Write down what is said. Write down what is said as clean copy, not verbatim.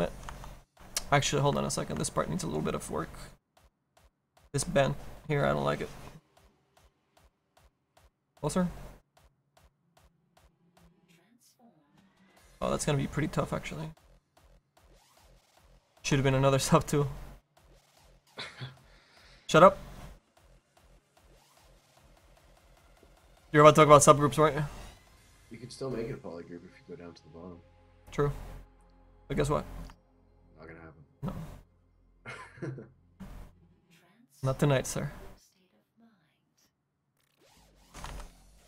Actually, hold on a second. This part needs a little bit of work. This bent here, I don't like it. Closer. Oh, that's gonna be pretty tough, actually. Should have been another sub too. Shut up. You're about to talk about subgroups, right? You can still make it a polygroup if you go down to the bottom. True. But guess what? Not gonna happen. No. Not tonight, sir.